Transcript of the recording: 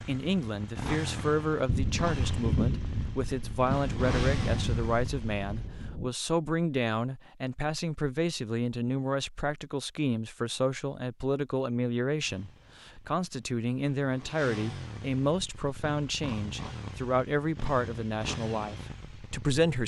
In England, the fierce fervor of the Chartist movement, with its violent rhetoric as to the rights of man, was sobering down and passing pervasively into numerous practical schemes for social and political amelioration, constituting in their entirety a most profound change throughout every part of the national life. To present her